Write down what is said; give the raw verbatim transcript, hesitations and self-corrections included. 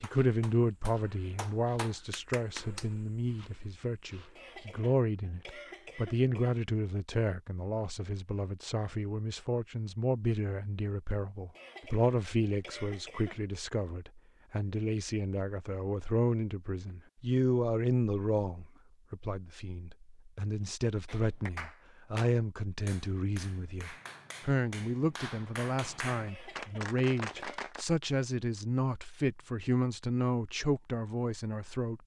He could have endured poverty, and while this distress had been the meed of his virtue, he gloried in it. But the ingratitude of the Turk and the loss of his beloved Safie were misfortunes more bitter and irreparable. The plot of Felix was quickly discovered, and De Lacy and Agatha were thrown into prison. "You are in the wrong," replied the fiend, "and instead of threatening, I am content to reason with you." Turned, and we looked at them for the last time, and a rage, such as it is not fit for humans to know, choked our voice in our throat.